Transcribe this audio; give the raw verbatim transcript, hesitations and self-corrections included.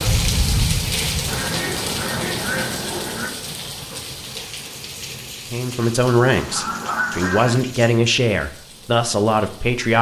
Came from its own ranks. He wasn't getting a share, thus a lot of patriotic